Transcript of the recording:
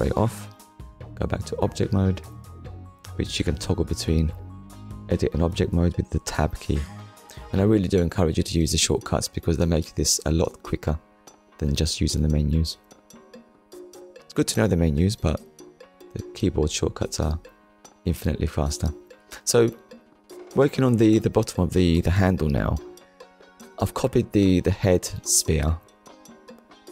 spray off, go back to object mode, which you can toggle between edit and object mode with the tab key. And I really do encourage you to use the shortcuts because they make this a lot quicker than just using the menus. It's good to know the menus, but the keyboard shortcuts are infinitely faster. So working on the bottom of the handle now, I've copied the head sphere